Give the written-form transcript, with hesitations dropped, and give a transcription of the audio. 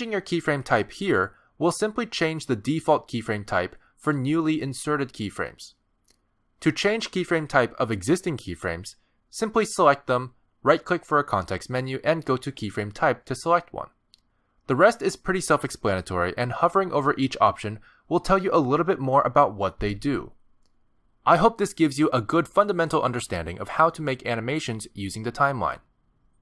Changing your keyframe type here will simply change the default keyframe type for newly inserted keyframes. To change keyframe type of existing keyframes, simply select them, right-click for a context menu, and go to keyframe type to select one. The rest is pretty self-explanatory, and hovering over each option will tell you a little bit more about what they do. I hope this gives you a good fundamental understanding of how to make animations using the timeline.